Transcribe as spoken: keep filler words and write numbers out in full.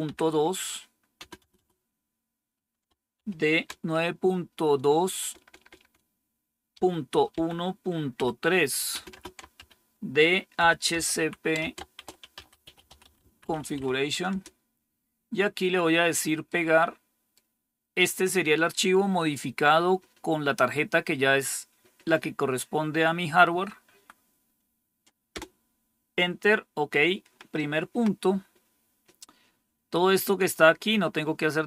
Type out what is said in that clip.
punto dos de nueve punto dos punto uno punto tres D H C P configuration, y aquí le voy a decir pegar. Este sería el archivo modificado con la tarjeta que ya es la que corresponde a mi hardware. Enter, ok, primer punto. Todo esto que está aquí no tengo que hacer